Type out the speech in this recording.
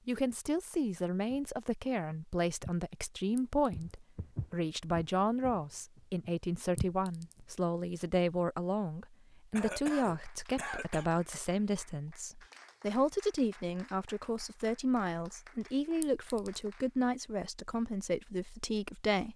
You can still see the remains of the cairn placed on the extreme point, reached by John Ross in 1831. Slowly the day wore along, and the two yachts kept at about the same distance. They halted at evening after a course of 30 miles, and eagerly looked forward to a good night's rest to compensate for the fatigue of day.